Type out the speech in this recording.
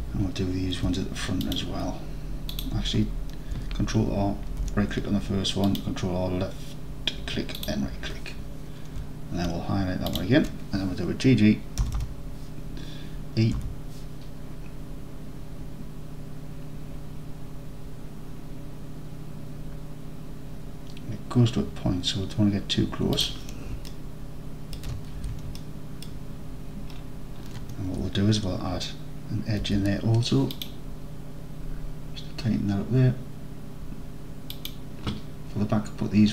And we'll do these ones at the front as well. Actually, Control R, right click on the first one, Control R, left click, then right click. And then we'll highlight that one again, and then we'll do a GG, E, it goes to a point, so we don't want to get too close. And what we'll do is we'll add an edge in there also, just to tighten that up there. For the back, put these